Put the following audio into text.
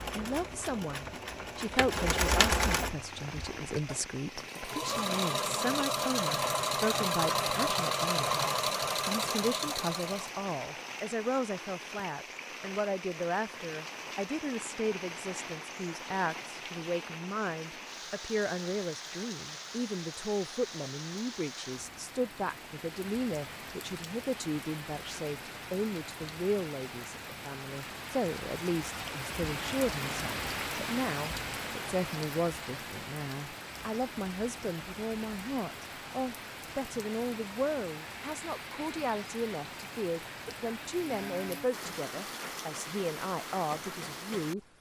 You love someone. She felt when she was asking the question that it was indiscreet. Dictionary semi-coma, broken by passionate violence. And this condition puzzled us all. As I rose, I fell flat, and what I did thereafter, I did in a state of existence whose acts, to the waking mind, appear unrealist dream. Even the tall footman in knee breeches stood back with a demeanour which had hitherto been vouchsafed only to the real ladies of the family. So, at least, he still assured himself. But now, it certainly was different now. I love my husband with all my heart. Oh, better than all the world. Has not cordiality enough to feel that when two men are in a boat together, as he and I are because of you,